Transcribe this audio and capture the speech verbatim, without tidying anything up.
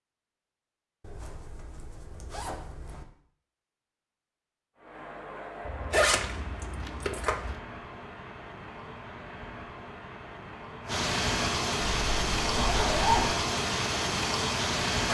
(no speech)